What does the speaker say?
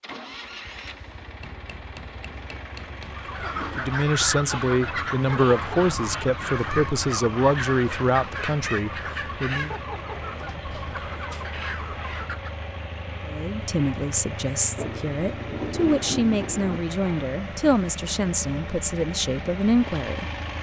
To diminish sensibly the number of horses kept for the purposes of luxury throughout the country. Timidly suggests the curate, to which she makes no rejoinder, till Mr. Shenstone puts it in the shape of an inquiry.